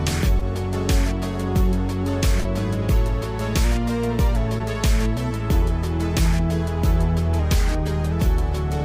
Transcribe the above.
(no speech)